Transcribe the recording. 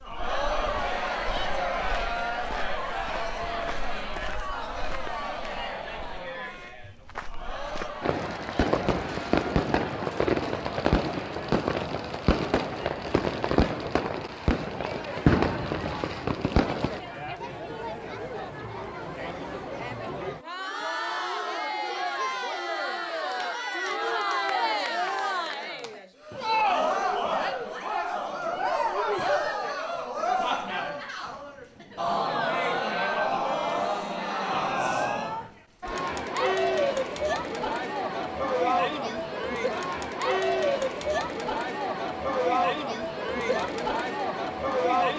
(no speech)